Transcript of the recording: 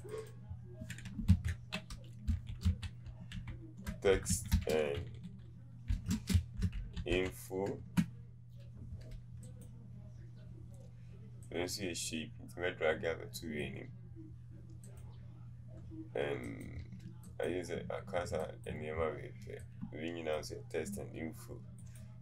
text and info. Let's see a shape. Let's drag out to any. And I use a casa and never with text and info.